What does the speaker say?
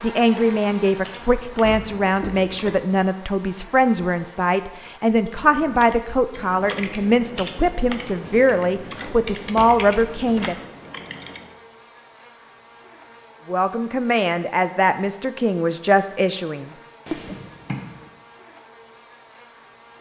The angry man gave a quick glance around to make sure that none of Toby's friends were in sight, and then caught him by the coat collar and commenced to whip him severely with the small rubber cane that welcome command as that Mr. King was just issuing.